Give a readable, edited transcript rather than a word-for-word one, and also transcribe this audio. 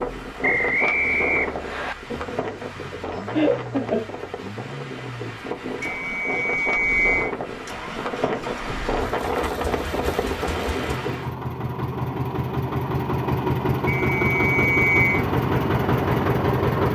(no speech)